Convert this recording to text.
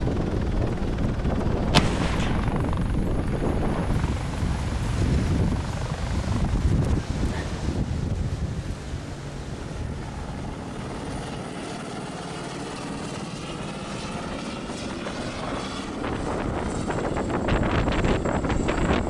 (no speech)